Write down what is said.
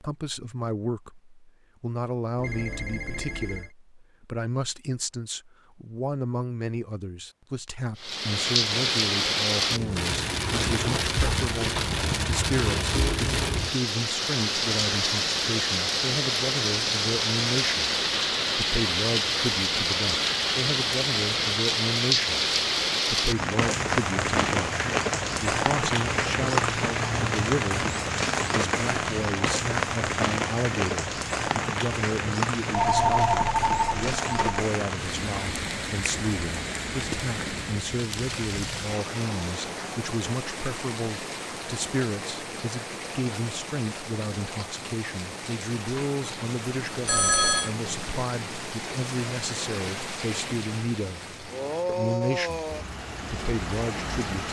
compass of my work will not allow me to be particular, but I must instance one among many others. It was tapped and served regularly to all families, which was much preferable to spirits, which gave them strength without intoxication. They have a governor of their own nation, who paid large tribute to the Dutch. They have a governor of their own nation, who paid large tribute to the Dutch. The crossing a shallow part of the river, this black boy was snapped up by an alligator, which the governor immediately dismounted, rescued the boy out of his mouth, and slew him. This tapped and served regularly to all animals, which was much preferable to spirits, as it gave them strength without intoxication. They drew bills on the British government and were supplied with every necessary they stood in need of. The nation paid large tribute